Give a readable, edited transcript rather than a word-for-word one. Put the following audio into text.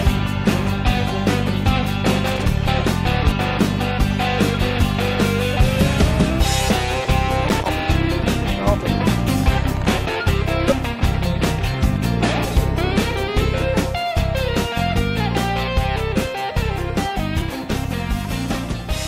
(no speech)